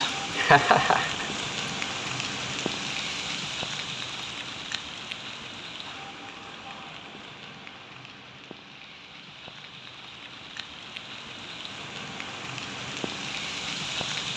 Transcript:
(no speech)